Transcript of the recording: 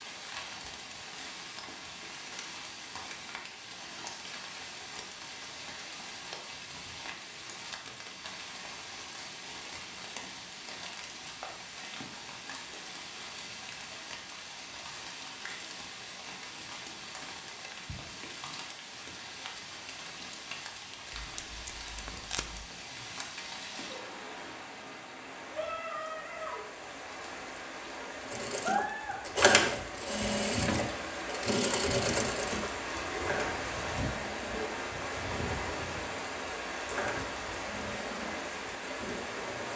(no speech)